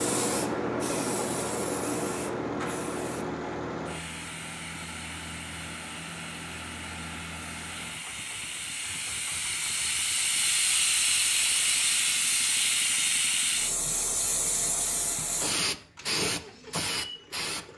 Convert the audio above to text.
(no speech)